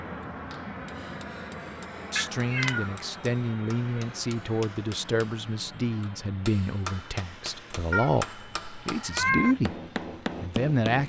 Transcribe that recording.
Strained and extending leniency toward the disturbers' misdeeds had been overtaxed. For the law, it's its duty, and them that act